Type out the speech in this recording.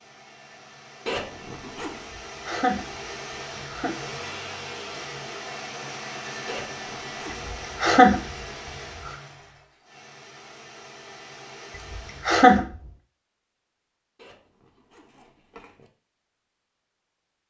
(no speech)